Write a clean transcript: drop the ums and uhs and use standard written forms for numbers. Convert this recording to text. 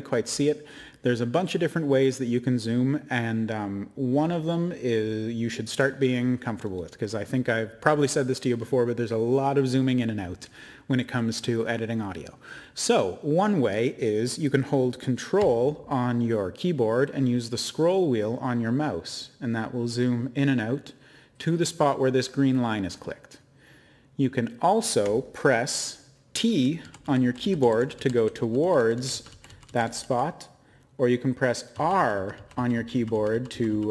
quite see it. There's a bunch of different ways that you can zoom, and one of them is you should start being comfortable with, because I think I've probably said this to you before, but there's a lot of zooming in and out when it comes to editing audio. So one way is you can hold Control on your keyboard and use the scroll wheel on your mouse, and that will zoom in and out to the spot where this green line is clicked. You can also press T on your keyboard to go towards that spot, or you can press R on your keyboard to